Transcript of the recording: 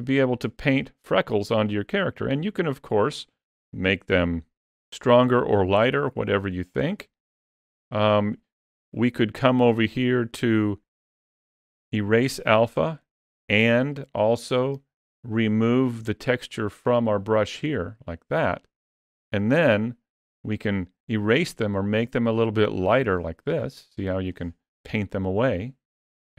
be able to paint freckles onto your character. And you can, of course, make them stronger or lighter, whatever you think. We could come over here to erase alpha and also remove the texture from our brush here, like that. And then we can erase them or make them a little bit lighter like this. See how you can paint them away.